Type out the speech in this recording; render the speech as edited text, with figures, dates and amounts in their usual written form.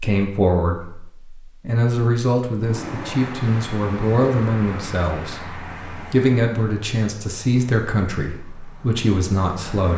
came forward, and as a result of this, the chieftains were embroiled among themselves, giving Edward a chance to seize their country, which he was not slow